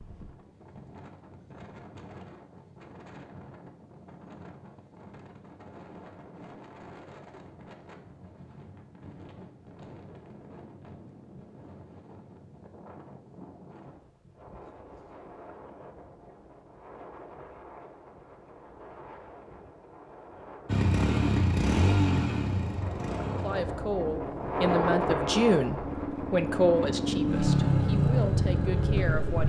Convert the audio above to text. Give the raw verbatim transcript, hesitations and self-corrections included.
Of coal in the month of June, when coal is cheapest. He will take good care of what